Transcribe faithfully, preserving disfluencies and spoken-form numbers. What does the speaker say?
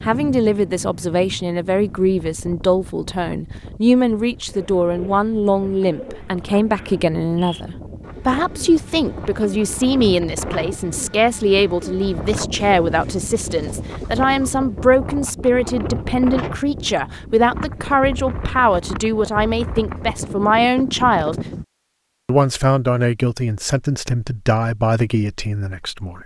Having delivered this observation in a very grievous and doleful tone, Newman reached the door in one long limp and came back again in another. "Perhaps you think, because you see me in this place and scarcely able to leave this chair without assistance, that I am some broken-spirited, dependent creature, without the courage or power to do what I may think best for my own child." Once found Darnay guilty and sentenced him to die by the guillotine the next morning.